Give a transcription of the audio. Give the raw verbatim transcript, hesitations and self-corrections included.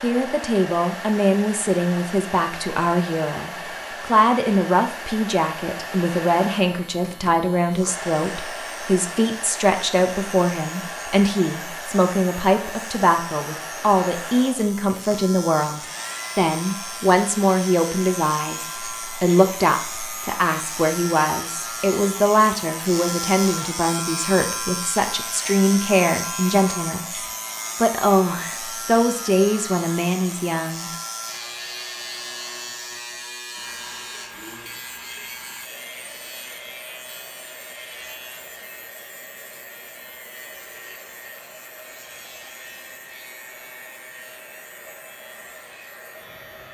Here at the table, a man was sitting with his back to our hero. Clad in a rough pea jacket and with a red handkerchief tied around his throat, his feet stretched out before him, and he, smoking a pipe of tobacco with all the ease and comfort in the world. Then, once more he opened his eyes and looked up to ask where he was. It was the latter who was attending to Barnaby's hurt with such extreme care and gentleness. But oh, those days when a man is young.